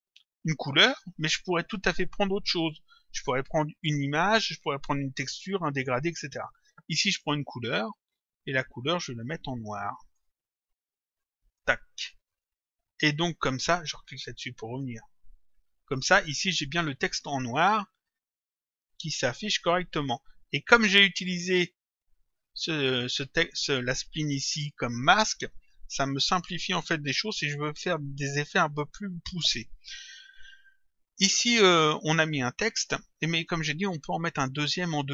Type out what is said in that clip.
une couleur, mais je pourrais tout à fait prendre autre chose. Je pourrais prendre une image, je pourrais prendre une texture, un dégradé, etc. Ici, je prends une couleur, et la couleur, je vais la mettre en noir. Tac. Et donc, comme ça, je reclique là-dessus pour revenir. Comme ça, ici, j'ai bien le texte en noir qui s'affiche correctement. Et comme j'ai utilisé la spline ici comme masque, ça me simplifie en fait des choses si je veux faire des effets un peu plus poussés. Ici, on a mis un texte, mais comme j'ai dit, on peut en mettre un deuxième en